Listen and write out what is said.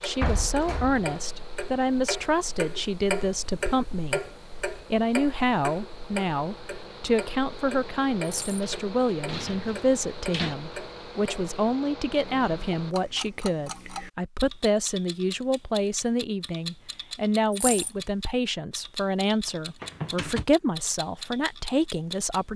She was so earnest that I mistrusted she did this to pump me, and I knew how, now, to account for her kindness to Mr. Williams in her visit to him, which was only to get out of him what she could. I put this in the usual place in the evening, and now wait with impatience for an answer, or forgive myself for not taking this opportunity.